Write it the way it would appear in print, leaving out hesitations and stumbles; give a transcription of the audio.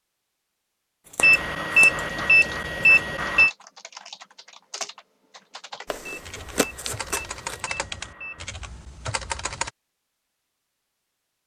(no speech)